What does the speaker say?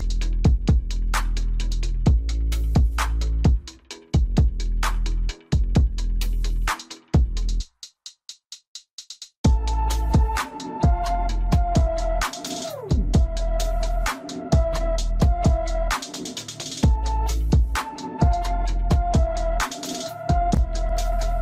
(no speech)